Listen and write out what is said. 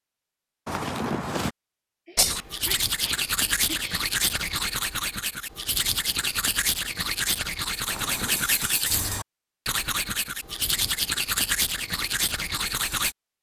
(no speech)